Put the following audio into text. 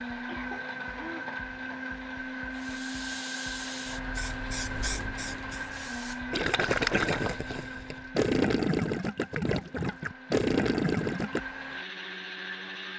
(no speech)